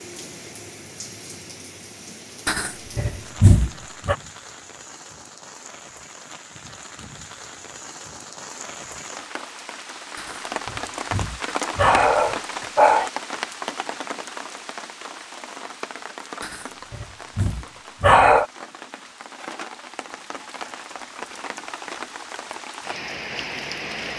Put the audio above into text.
(no speech)